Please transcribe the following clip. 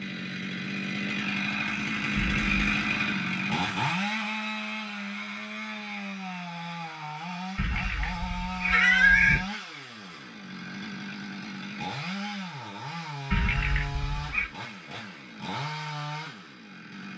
(no speech)